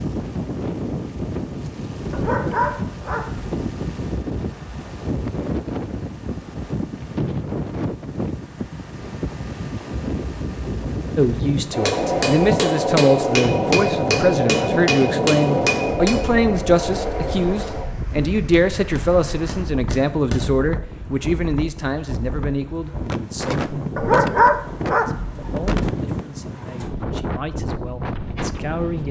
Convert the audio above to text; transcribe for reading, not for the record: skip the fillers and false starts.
Used to it. In the midst of this tumult, the voice of the president was heard to exclaim, "Are you playing with justice, accused? And do you dare set your fellow citizens an example of disorder, which even in these times has never been equaled?" For all the difference in name, she might as well have been scouring